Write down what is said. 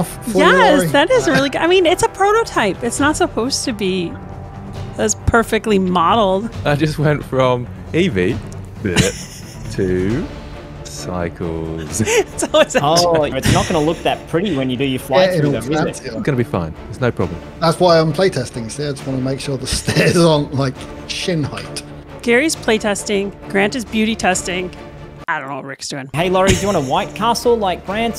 Yes, that is really good. I mean, it's a prototype. It's not supposed to be as perfectly modeled. I just went from Eevee to cycles. It's it's not going to look that pretty when you do your flight through them, is it? It's going to be fine. There's no problem. That's why I'm playtesting. See, I just want to make sure the stairs aren't like shin height. Gary's playtesting. Grant is beauty testing. I don't know what Rick's doing. Hey, Laurie, do you want a white castle like Grant?